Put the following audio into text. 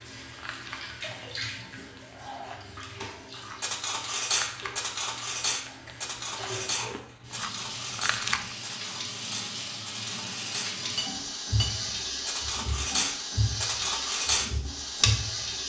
(no speech)